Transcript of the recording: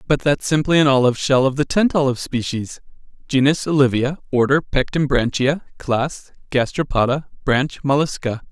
But that's simply an olive shell of the tent olive species. Genus Olivia, order Pectenbranchia, class Gastropoda, branch Mollusca.